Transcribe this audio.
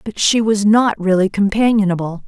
but she was not really companionable.